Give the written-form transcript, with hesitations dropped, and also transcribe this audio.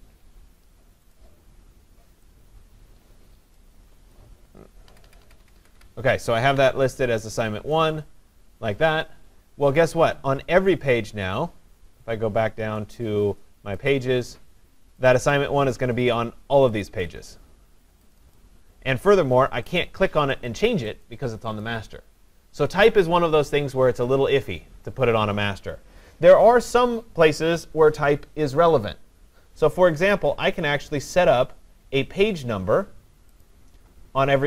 Okay, so I have that listed as assignment 1, like that. Well, guess what? On every page now, if I go back down to my pages, that assignment 1 is going to be on all of these pages. And furthermore, I can't click on it and change it because it's on the master. So type is one of those things where it's a little iffy to put it on a master. There are some places where type is relevant. So for example, I can actually set up a page number on every